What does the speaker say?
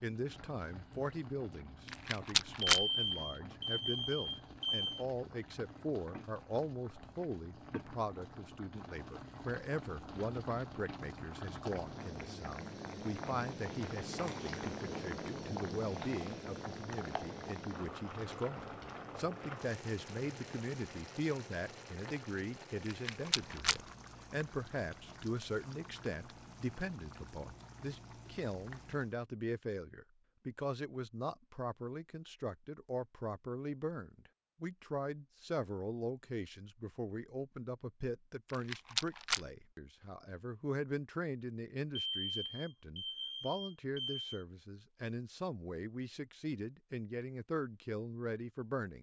In this time, 40 buildings, counting small and large, have been built, and all except 4 are almost wholly the product of student labor. Wherever one of our brickmakers has gone in the South, we find that he has something to contribute to the well-being of the community into which he has gone. Something that has made the community feel that, in a degree, it is indebted to him, and perhaps, to a certain extent, dependent upon him. This kiln turned out to be a failure, because it was not properly constructed or properly burned. We tried several locations before we opened up a pit that furnished brick clay. However, who had been trained in the industries at Hampton, volunteered their services, and in some way we succeeded in getting a third kiln ready for burning.